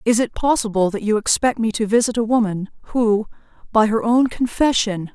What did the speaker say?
Is it possible that you expect me to visit a woman who, by her own confession,